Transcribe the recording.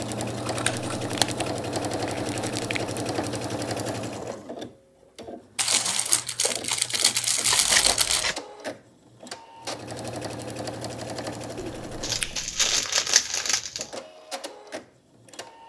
(no speech)